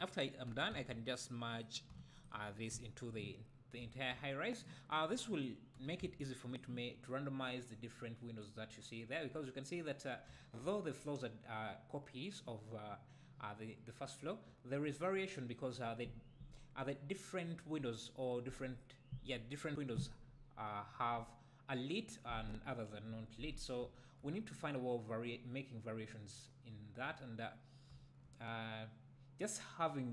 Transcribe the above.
After I'm done, I can just merge this into the entire high rise. This will make it easy for me to randomize the different windows that you see there, because you can see that though the floors are copies of the first floor, there is variation because the different windows or different windows have a lit and others are not lit. So we need to find a way of making variations in that, and just having